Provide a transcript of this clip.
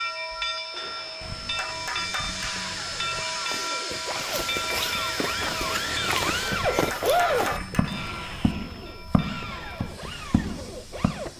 (no speech)